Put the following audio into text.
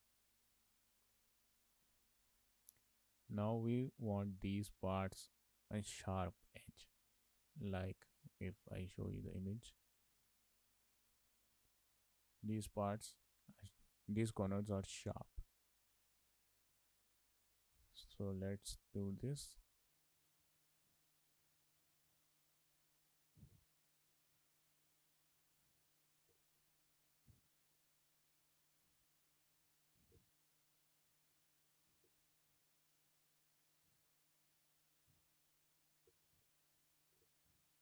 Now we want these parts a sharp edge. Like if I show you the image, these parts, these corners are sharp. So let's do this.